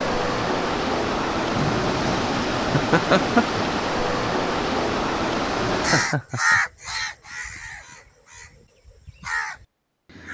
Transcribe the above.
(no speech)